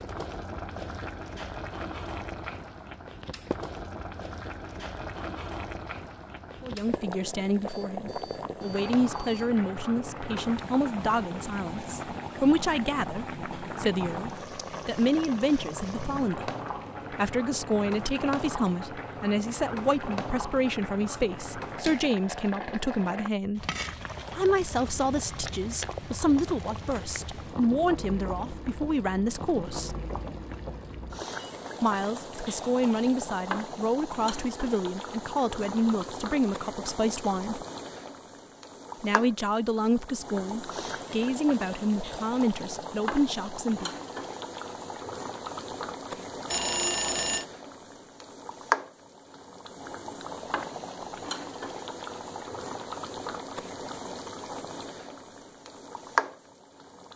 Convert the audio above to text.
A young figure standing before him, awaiting his pleasure in motionless, patient, almost dogged silence. "From which I gather," said the Earl, "that many adventures have befallen thee." After Gascoyne had taken off his helmet, and as he sat wiping the perspiration from his face, Sir James came up and took him by the hand. "I myself saw the stitches but some little what burst, and warned him thereof before we ran this course." Myles, with Gascoyne running beside him, rode across to his pavilion and called to Edmund Wilkes to bring him a cup of spiced wine. Now he jogged along with Gascoyne, gazing about him with calm interest at open shops and booths.